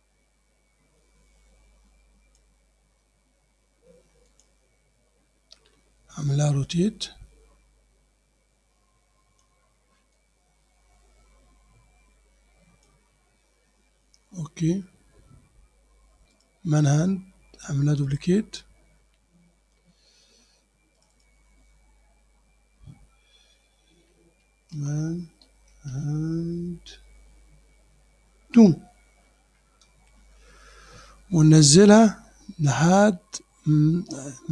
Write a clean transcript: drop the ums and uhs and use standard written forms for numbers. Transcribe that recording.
أعملها روتيت. اوكي، مان هاند أعملها دوبليكيت. مان هاند دون، وننزلها لحد